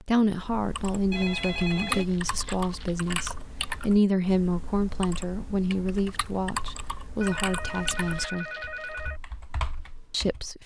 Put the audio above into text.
Down at heart, all Indians reckon digging's a squaw's business, and neither him nor Cornplanter, when he relieved to watch, was a hard taskmaster. Ships